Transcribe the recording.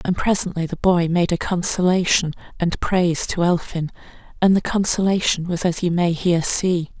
And presently the boy made a consolation and praise to Elphin, and the consolation was as you may here see.